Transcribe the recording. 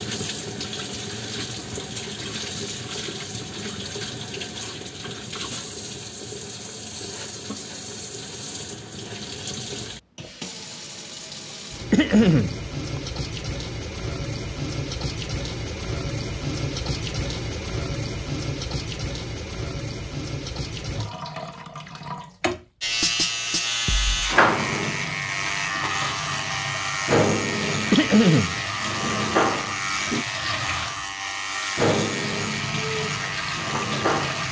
(no speech)